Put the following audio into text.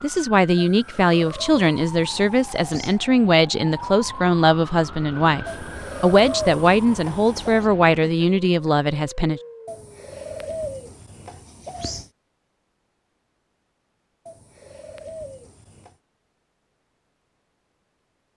This is why the unique value of children is their service as an entering wedge in the close-grown love of husband and wife. A wedge that widens and holds forever wider the unity of love it has penetrated.